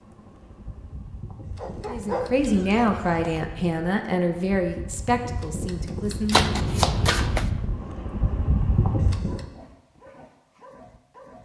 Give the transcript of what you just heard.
Isn't crazy now, cried Aunt Hannah, and her very spectacles seemed to glisten.